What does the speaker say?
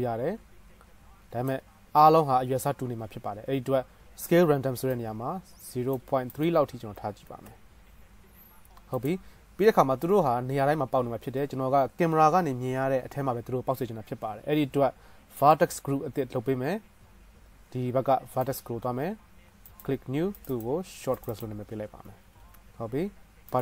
ရတယ်ဒါပေမဲ့အားလုံးဟာအရွယ်စားတူနေမှာဖြစ်ပါတယ်အဲ့ဒီအတွက် scale random ဆိုတဲ့နေရာမှာ 0.3 လောက်ထိကျွန်တော်ထားကြည့်ပါမယ်ဟုတ်ပြီပြီးတဲ့အခါမှာသူတို့ဟာနေရာတိုင်းမှာပေါက်နေမှာဖြစ်တယ်ကျွန်တော်ကကင်မရာကနေမြင်ရတဲ့အထဲမှာပဲသူတို့ပေါက်စေချင်တာဖြစ်ပါတယ်အဲ့ဒီအတွက် vertex group အသစ်လုပ်ပေးမယ်ဒီဘက်က vertex group သွားမယ် click new သူ့ကို short cross လို့နာမည်ပေးလိုက်ပါမယ်ဟုတ်ပြီ